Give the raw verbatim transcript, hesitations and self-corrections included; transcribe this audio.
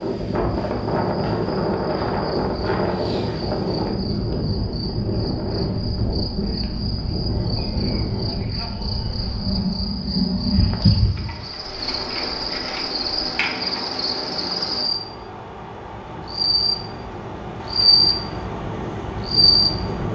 (no speech)